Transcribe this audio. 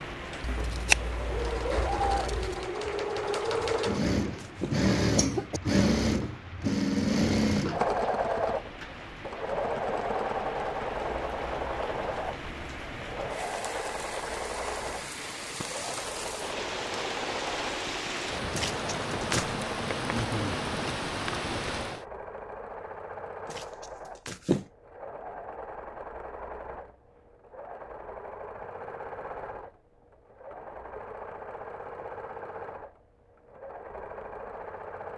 (no speech)